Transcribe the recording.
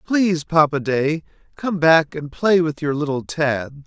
Please, Papa Day, come back and play with your little Tad.